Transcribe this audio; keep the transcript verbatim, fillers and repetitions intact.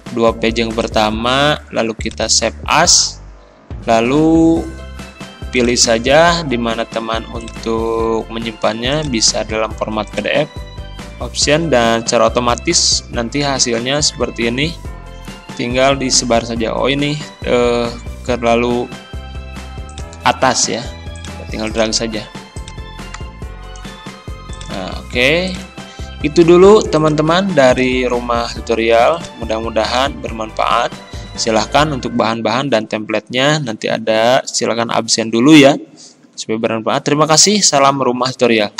dua page yang pertama, lalu kita save as, lalu pilih saja di mana teman untuk menyimpannya, bisa dalam format P D F, option, dan secara otomatis nanti hasilnya seperti ini, tinggal disebar saja. Oh ini eh, terlalu atas ya, tinggal drag saja. Nah, oke okay. Itu dulu teman-teman dari Rumah Tutorial, mudah-mudahan bermanfaat. Silahkan untuk bahan-bahan dan templatenya nanti ada, silahkan absen dulu ya supaya bermanfaat. Terima kasih, salam Rumah Tutorial.